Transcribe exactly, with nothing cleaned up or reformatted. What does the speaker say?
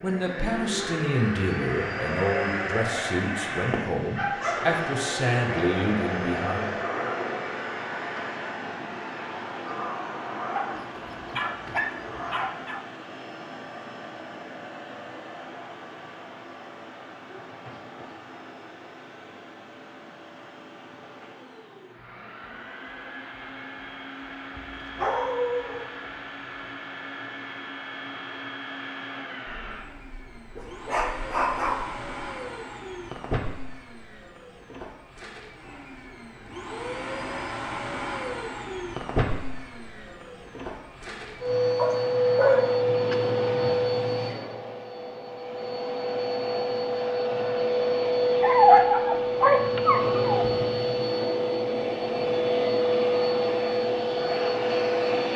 When the Palestinian dealer in old dress suits went home, after sadly leaving behind